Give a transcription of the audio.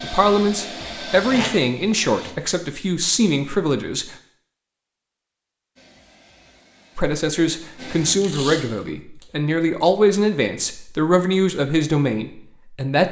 parliaments, everything, in short, except a few seeming privileges. Predecessors consumed regularly, and nearly always in advance, the revenues of his domain, and that